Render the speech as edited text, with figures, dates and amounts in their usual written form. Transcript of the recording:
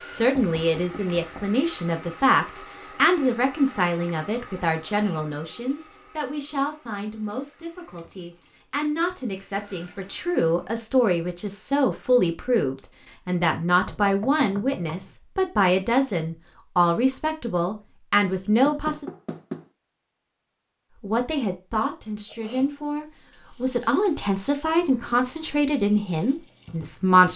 Certainly it is in the explanation of the fact, and the reconciling of it with our general notions, that we shall find most difficulty, and not in accepting for true a story which is so fully proved, and that not by one witness, but by a dozen, all respectable, and with no What they had thought and striven for, was it all intensified and concentrated in him, in this monstrous